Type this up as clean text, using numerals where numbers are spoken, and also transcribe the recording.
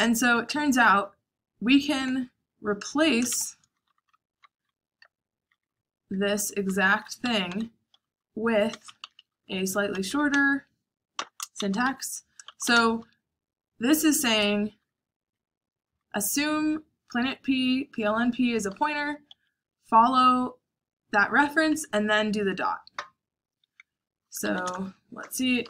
And so it turns out we can replace this exact thing with a slightly shorter syntax. So this is saying assume planet P, PLNP is a pointer, follow that reference, and then do the dot. So let's see,